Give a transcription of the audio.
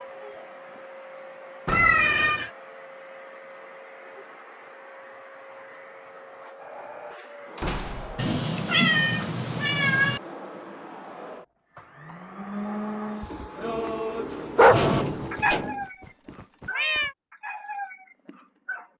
(no speech)